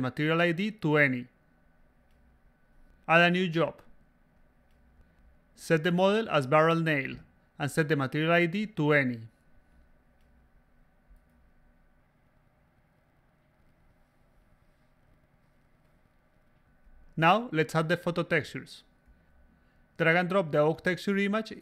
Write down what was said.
material ID to any. Add a new job. Set the model as barrel nail and set the material ID to any. Now let's add the photo textures. Drag and drop the oak texture image